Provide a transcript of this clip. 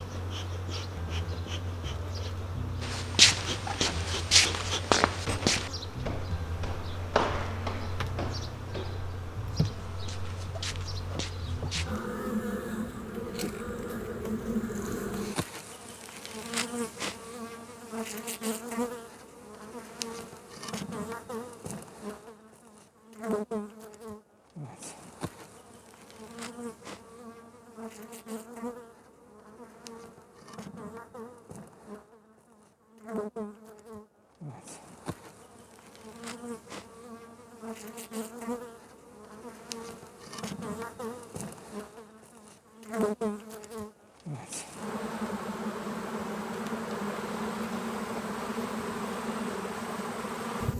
(no speech)